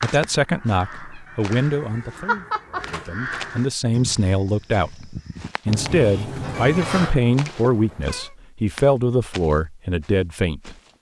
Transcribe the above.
At that second knock, a window on the third opened, and the same snail looked out. Instead, either from pain or weakness, he fell to the floor in a dead faint.